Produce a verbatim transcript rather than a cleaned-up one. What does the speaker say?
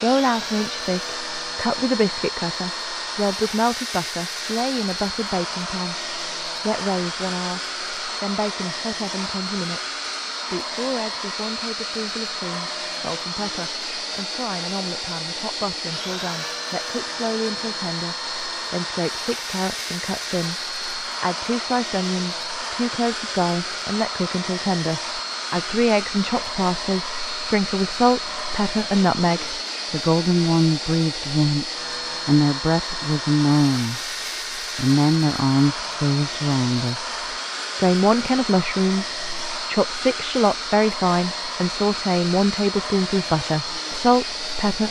Roll out an inch thick, cut with a biscuit cutter, rub with melted butter, lay in a buttered baking pan. Let raise one hour, then bake in a hot oven twenty minutes. Beat four eggs with one tablespoonful of cream, salt and pepper, and fry in an omelette pan with hot butter until done. Let cook slowly until tender, then scrape six carrots and cut thin. Add two sliced onions, two cloves of garlic, and let cook until tender. Add three eggs and chopped parsley, sprinkle with salt, pepper, and nutmeg. The Golden One breathed once, and their breath was a moan, and then their arms closed around us. Drain one can of mushrooms, chop six shallots very fine, and sauté in one tablespoonful of butter, salt, pepper,